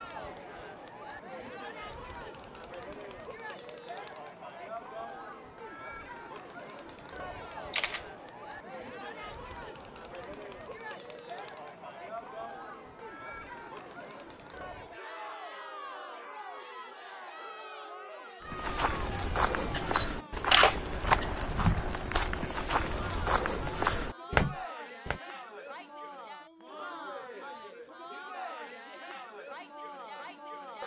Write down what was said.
(no speech)